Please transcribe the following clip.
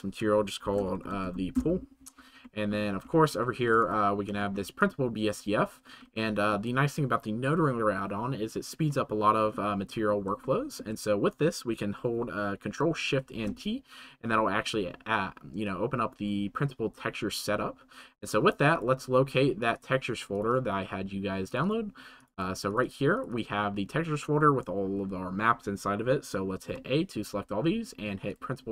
material just called the pool. And then, of course, over here, we can have this printable BSDF. And the nice thing about the Node Wrangler add-on is it speeds up a lot of material workflows. And so with this, we can hold Control, Shift, and T, and that'll actually, open up the printable texture setup. And so with that, let's locate that textures folder that I had you guys download. So right here, we have the textures folder with all of our maps inside of it. So let's hit A to select all these and hit printable